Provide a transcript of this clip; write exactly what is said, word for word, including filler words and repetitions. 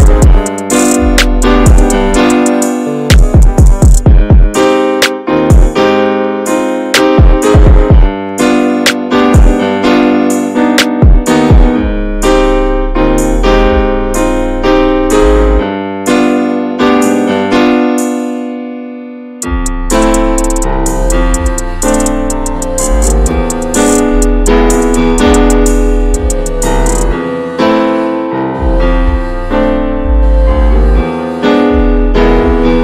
(no speech)